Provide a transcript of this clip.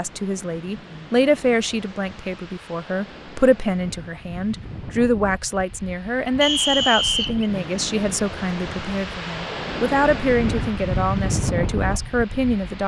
to his lady, laid a fair sheet of blank paper before her, put a pen into her hand, drew the wax lights near her, and then set about sipping the negus she had so kindly prepared for him, without appearing to think it at all necessary to ask her opinion of the